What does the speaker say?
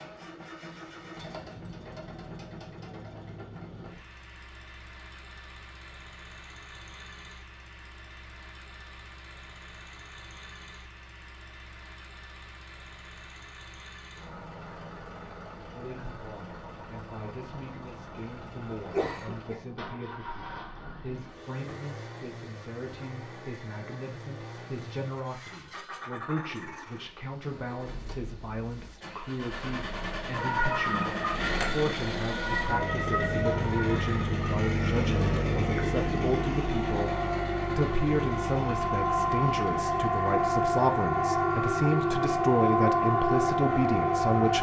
They comply and by this meekness gain the more the sympathy of the people. His frankness, his sincerity, his magnificence, his generosity were virtues which counterbalanced his violence, cruelty, and impetuosity. Fortune has the practice of submitting religion to private judgment as acceptable to the people. It appeared in some respects dangerous to the rights of sovereigns, and seemed to destroy that implicit obedience on which